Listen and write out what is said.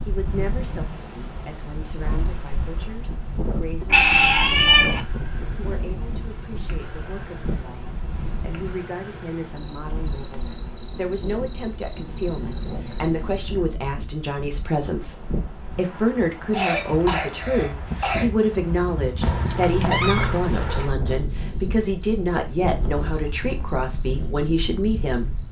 He was never so happy as when surrounded by butchers, grazers, and sailors, who were able to appreciate the work of his life, and who regarded him as a model nobleman. There was no attempt at concealment, and the question was asked in Johnny's presence. If Bernard could have owned the truth, he would have acknowledged that he had not gone up to London, because he did not yet know how to treat Crosbie when he should meet him.